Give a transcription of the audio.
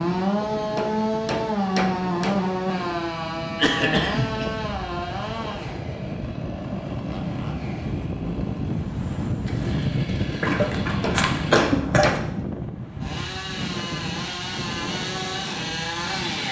(no speech)